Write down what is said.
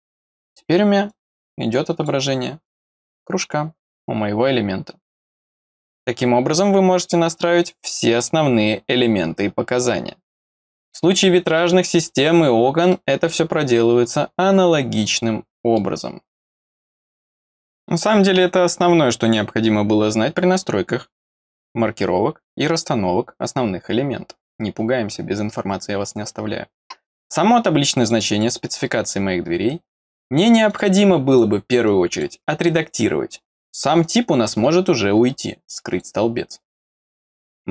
Теперь у меня идет отображение кружка у моего элемента. Таким образом, вы можете настраивать все основные элементы и показания. В случае витражных систем и окон это все проделывается аналогичным образом. На самом деле это основное, что необходимо было знать при настройках маркировок и расстановок основных элементов. Не пугаемся, без информации я вас не оставляю. Само табличное значение спецификации моих дверей мне необходимо было бы в первую очередь отредактировать. Сам тип у нас может уже уйти, скрыть столбец.